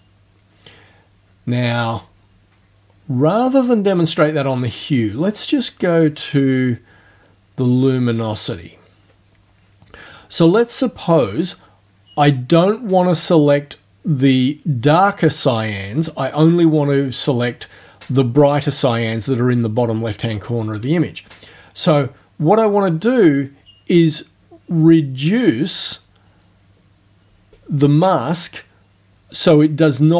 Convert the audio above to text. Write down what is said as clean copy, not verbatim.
Now, rather than demonstrate that on the hue, let's just go to the luminosity. So let's suppose I don't want to select the darker cyans, I only want to select the brighter cyans that are in the bottom left-hand corner of the image. So what I want to do is reduce the mask so it does not